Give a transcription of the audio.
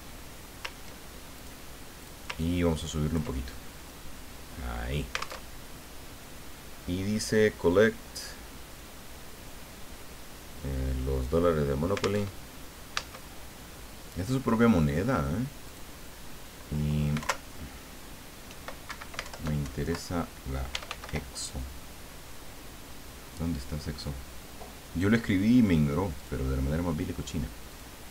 Y vamos a subirlo un poquito. Ahí. Y dice collect los dólares de Monopoly. Esta es su propia moneda, y me interesa la Hexo. ¿Dónde está Sexo? Yo lo escribí y me ignoró, pero de la manera más vil y cochina.